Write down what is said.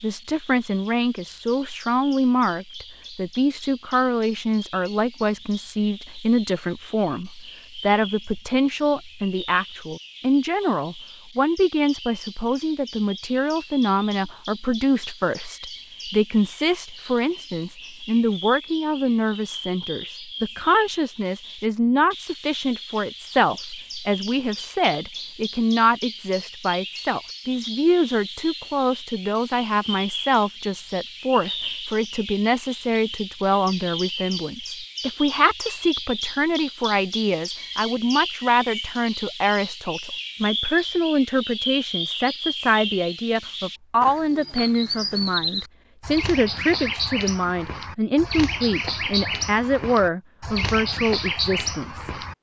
This difference in rank is so strongly marked that these two correlations are likewise conceived in a different form, that of the potential and the actual. In general, one begins by supposing that the material phenomena are produced first. They consist, for instance, in the working of the nervous centers. The consciousness is not sufficient for itself. As we have said, it cannot exist by itself. These views are too close to those I have myself just set forth for it to be necessary to dwell on their resemblance. If we had to seek paternity for ideas, I would much rather turn to Aristotle. My personal interpretation sets aside the idea of all independence of the mind, since it attributes to the mind an incomplete and, as it were, a virtual existence.